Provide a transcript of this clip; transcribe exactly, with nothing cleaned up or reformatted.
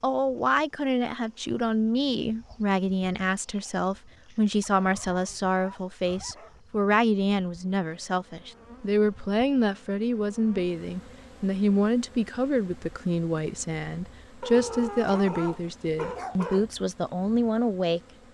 Oh, why couldn't it have chewed on me? Raggedy Ann asked herself when she saw Marcella's sorrowful face, for Raggedy Ann was never selfish. They were playing that Freddy wasn't bathing, and that he wanted to be covered with the clean white sand, just as the other bathers did. Boots was the only one awake,